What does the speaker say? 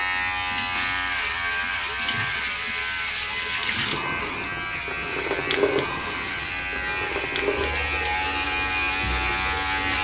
(no speech)